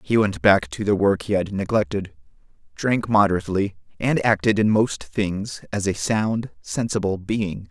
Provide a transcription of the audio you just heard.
He went back to the work he had neglected, drank moderately, and acted in most things as a sound, sensible being.